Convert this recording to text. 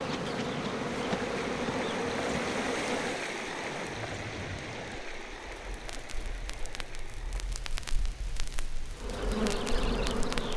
(no speech)